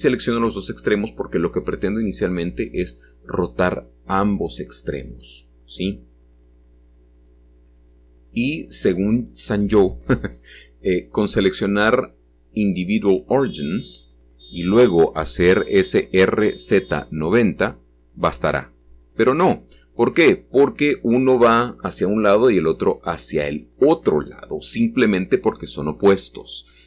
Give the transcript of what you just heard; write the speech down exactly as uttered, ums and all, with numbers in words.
Selecciono los dos extremos porque lo que pretendo inicialmente es rotar ambos extremos, ¿sí? Y según Sanyo, eh, con seleccionar Individual Origins y luego hacer ese R Z noventa, bastará. Pero no. ¿Por qué? Porque uno va hacia un lado y el otro hacia el otro lado, simplemente porque son opuestos.